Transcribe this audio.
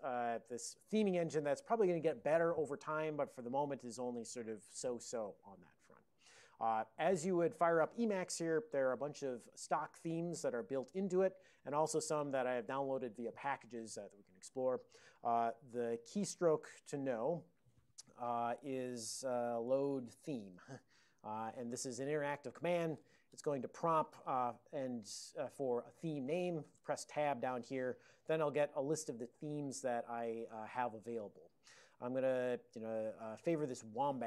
this theming engine that's probably going to get better over time, but for the moment is only sort of so-so on that front. As you would fire up Emacs here, there are a bunch of stock themes that are built into it, and also some that I have downloaded via packages that we can explore. The keystroke to know is load theme. And this is an interactive command. It's going to prompt for a theme name, press tab down here. Then I'll get a list of the themes that I have available. I'm going to favor this Wombat